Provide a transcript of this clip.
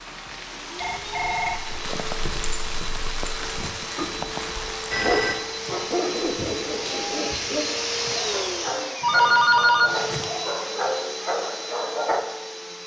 (no speech)